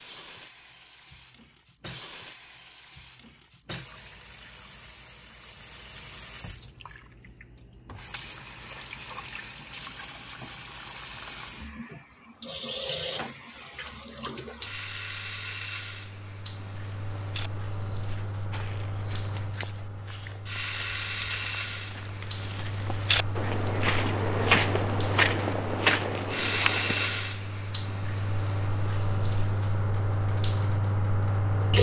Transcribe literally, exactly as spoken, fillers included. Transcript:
(no speech)